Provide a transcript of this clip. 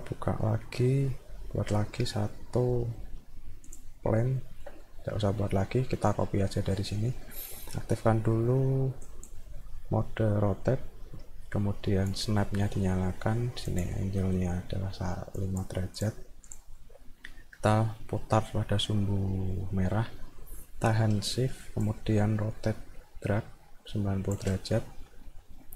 buka lagi, buat lagi satu plan, tidak usah buat lagi, kita copy aja dari sini. Aktifkan dulu mode rotate, kemudian snapnya dinyalakan. Sini angle-nya adalah 5 derajat. Kita putar pada sumbu merah, tahan shift, kemudian rotate drag 90 derajat.